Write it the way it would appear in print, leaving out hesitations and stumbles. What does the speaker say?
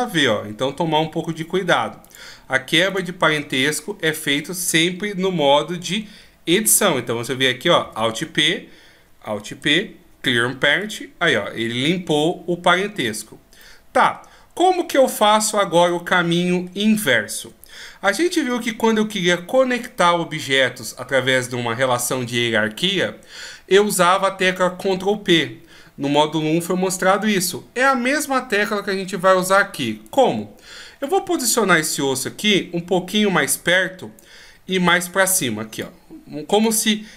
ver, ó. Então tomar um pouco de cuidado. A quebra de parentesco é feito sempre no modo de edição. Então você vê aqui, ó, Alt P, Clear on Parent, aí ó, ele limpou o parentesco. Tá, como que eu faço agora o caminho inverso? A gente viu que quando eu queria conectar objetos através de uma relação de hierarquia, eu usava a tecla Ctrl P. No módulo 1 foi mostrado isso. É a mesma tecla que a gente vai usar aqui. Como? Eu vou posicionar esse osso aqui um pouquinho mais perto e mais para cima, aqui, ó. Como se